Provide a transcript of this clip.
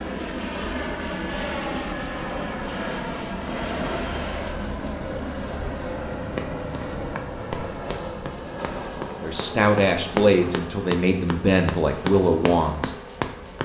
Their stout ash blades until they made them bend like willow wands.